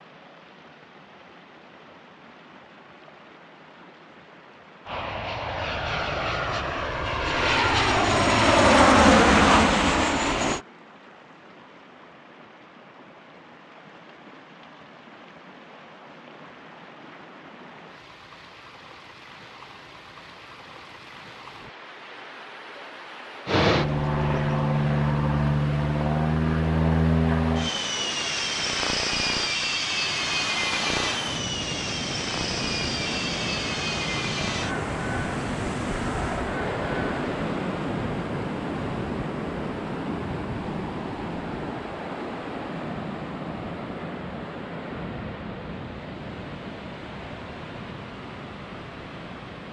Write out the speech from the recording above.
(no speech)